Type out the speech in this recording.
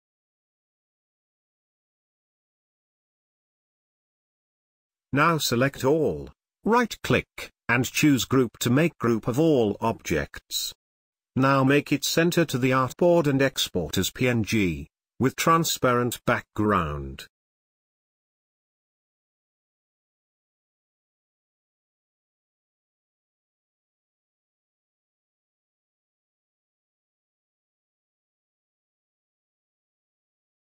Now select all, right-click, and choose Group to make group of all objects. Now make it center to the artboard and export as PNG, with transparent background.